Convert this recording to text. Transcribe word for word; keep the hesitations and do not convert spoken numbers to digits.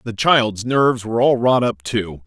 The child's nerves were all wrought up too.